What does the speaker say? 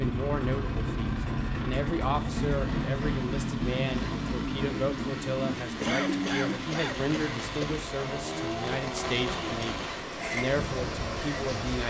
even more notable feat, and every officer and every enlisted man in the torpedo boat flotilla has the right to feel that he has rendered distinguished service to the United States Navy, and therefore to the people of the United